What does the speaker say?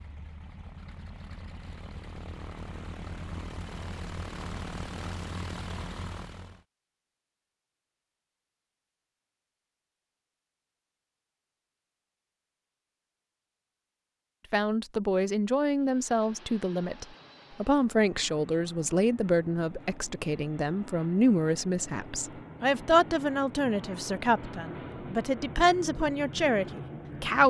Found the boys enjoying themselves to the limit. Upon Frank's shoulders was laid the burden of extricating them from numerous mishaps. I have thought of an alternative, Sir Captain, but it depends upon your charity. Cow